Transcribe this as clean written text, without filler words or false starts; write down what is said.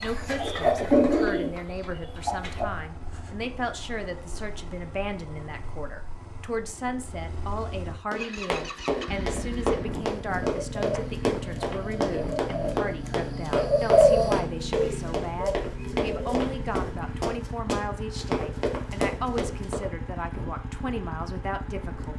No footsteps had been heard in their neighborhood for some time, and they felt sure that the search had been abandoned in that quarter. Towards sunset, all ate a hearty meal, and as soon as it became dark, the stones at the entrance were removed, and the party crept out. I don't see why they should be so bad. We've only gone about 24 miles each day, and I always considered that I could walk 20 miles without difficulty.